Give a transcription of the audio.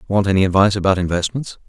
Want any advice about investments?